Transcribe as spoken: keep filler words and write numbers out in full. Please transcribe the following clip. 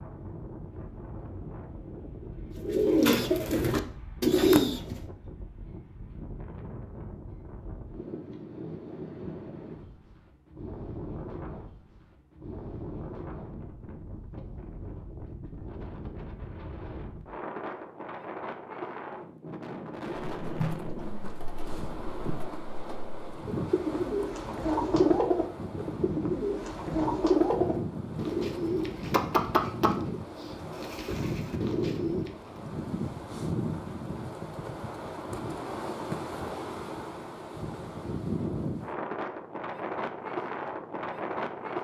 (no speech)